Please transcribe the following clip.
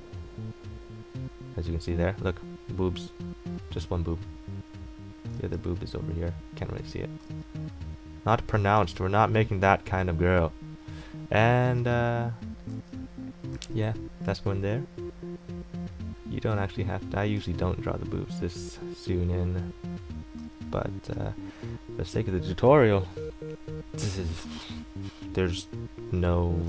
As you can see there, look, boobs, just one boob. The other boob is over here, can't really see it. Not pronounced, we're not making that kind of girl. And yeah, that's going there. You don't actually have to, I usually don't draw the boobs this soon in, but for the sake of the tutorial, there's no